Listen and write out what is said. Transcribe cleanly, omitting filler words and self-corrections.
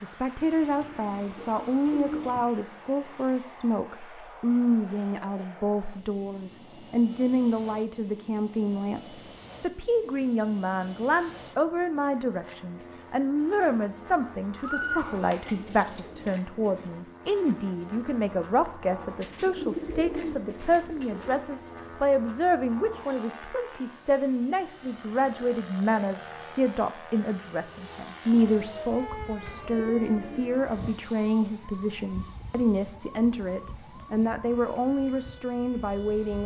The spectators outside saw only a cloud of sulphurous smoke oozing out of both doors and dimming the light of the camphine lamps. The pea-green young man glanced over in my direction and murmured something to the satellite whose back was turned toward me. Indeed, you can make a rough guess at the social status of the person he addresses by observing which one of his 27 nicely graduated manners he adopts in addressing him. Neither spoke or stirred in fear of betraying his position, readiness to enter it, and that they were only restrained by waiting